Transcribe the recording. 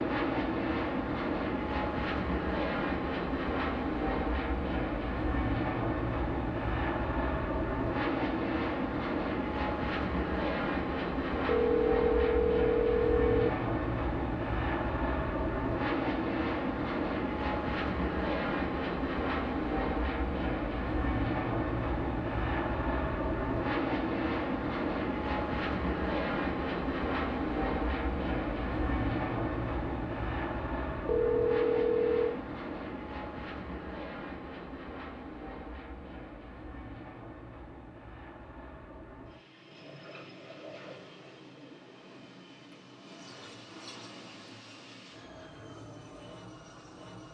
(no speech)